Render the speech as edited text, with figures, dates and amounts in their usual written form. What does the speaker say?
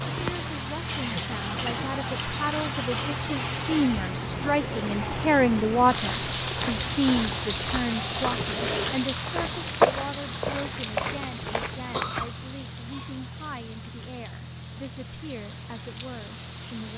Like that of the paddles of a distant steamer striking and tearing the water. He sees the turns flocking, and the surface of the water broken again and again, as leap leaping high into the air, disappear, as it were, in the